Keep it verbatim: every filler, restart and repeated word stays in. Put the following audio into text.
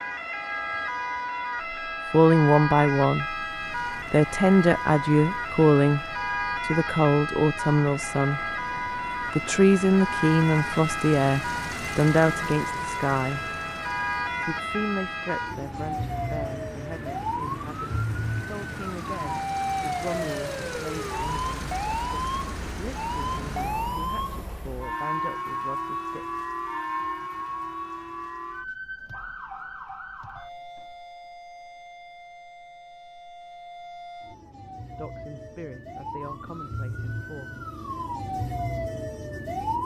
falling one by one, their tender adieu calling to the cold autumnal sun. The trees in the keen and frosty air, dunned out against the sky, would soon they stretch their branches bare to heaven in agony. Talking again with Romulus, the slave engine. Lifted in who hatchet fore, bound up with rods of sticks. Docks in spirit as they are commonplace in form.